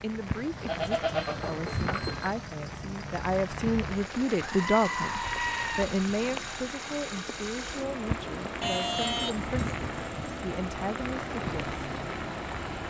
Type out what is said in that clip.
In the brief existence of LSD, I fancy that I have seen refuted the dogma that in man's physical and spiritual nature there are some hidden principles, the antagonists of bliss.